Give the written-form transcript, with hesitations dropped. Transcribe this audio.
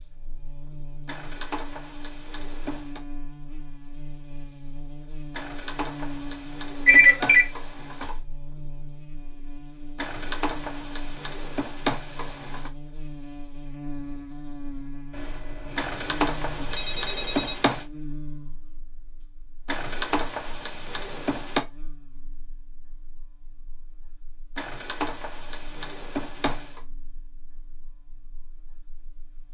(no speech)